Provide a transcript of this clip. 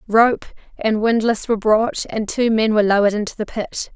Rope and windlass were brought, and 2 men were lowered into the pit.